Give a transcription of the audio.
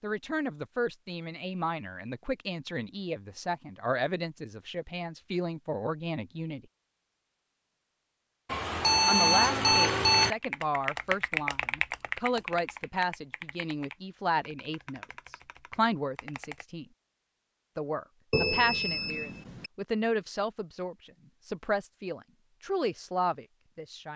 The return of the first theme in A minor and the quick answer in E of the second are evidences of Chopin's feeling for organic unity. On the last page, second bar, first line, Kullak writes the passage beginning with E-flat in 8th notes, Klindworth in 16th. The work, a passionate lyric, with a note of self-absorption, suppressed feeling, truly Slavic, this shining.